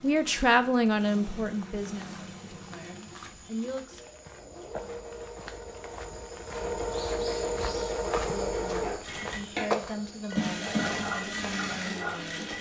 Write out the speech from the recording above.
We are traveling on an important business, he declared, and you'll and carried them to the mall and told them where we were.